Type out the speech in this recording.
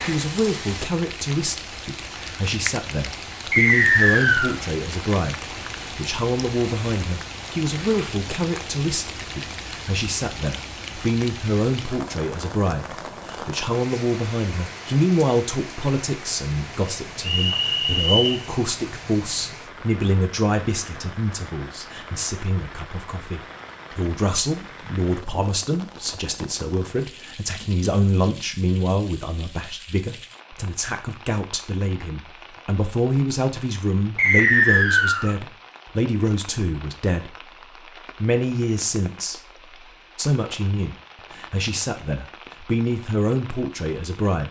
She was a wilful, characteristic as she sat there, beneath her own portrait as a bride, which hung on the wall behind her. She was a wilful, characteristic as she sat there, beneath her own portrait as a bride, which hung on the wall behind her. She meanwhile talked politics and gossip to him with her old caustic force, nibbling a dry biscuit at intervals and sipping a cup of coffee. Lord Russell, Lord Palmerston, suggested Sir Wilfrid, attacking his own lunch meanwhile with unabashed vigour. An attack of gout delayed him, and before he was out of his room, Lady Rose was dead. Lady Rose, too, was dead. Many years since. So much he knew, as she sat there, beneath her own portrait as a bride.